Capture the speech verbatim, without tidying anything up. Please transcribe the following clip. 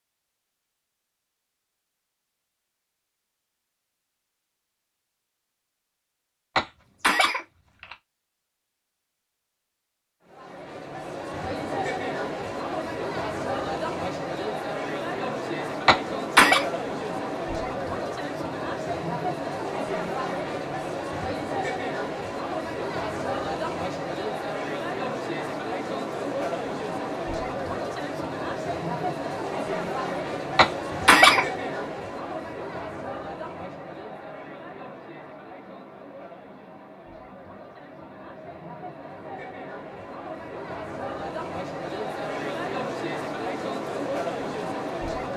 (no speech)